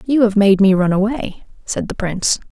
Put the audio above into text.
"You have made me run away," said the prince.